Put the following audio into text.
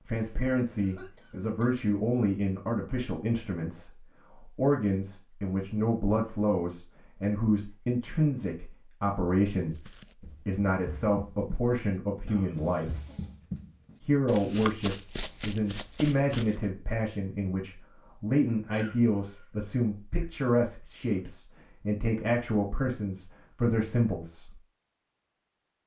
Transparency is a virtue only in artificial instruments, organs in which no blood flows, and whose intrinsic operation is not itself a portion of human life. Hero worship is an imaginative passion in which latent ideals assume picturesque shapes and take actual persons for their symbols.